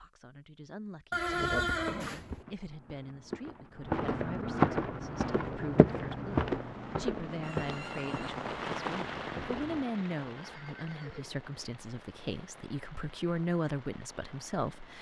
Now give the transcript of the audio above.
pox on it, it is unlucky. If it had been in the street, we could have had 5 or 6 witnesses to prove the first clue. Cheaper than, I'm afraid, we shall get this way. But when a man knows, from the unhappy circumstances of the case, that you can procure no other witness but himself,